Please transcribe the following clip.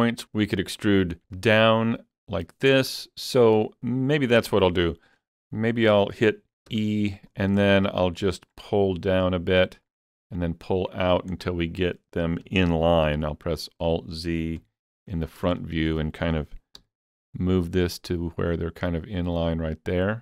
points. We could extrude down like this. So maybe that's what I'll do. Maybe I'll hit E and then I'll just pull down a bit and then pull out until we get them in line. I'll press Alt-Z in the front view and kind of move this to where they're kind of in line right there.